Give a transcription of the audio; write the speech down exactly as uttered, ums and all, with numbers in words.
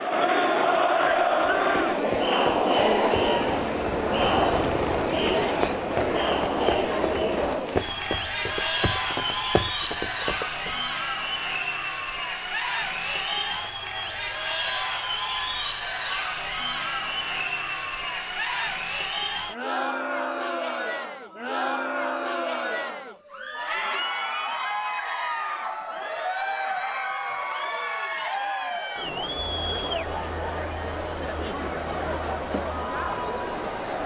(no speech)